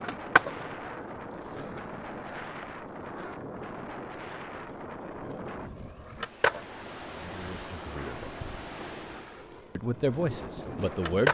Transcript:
With their voices, but the word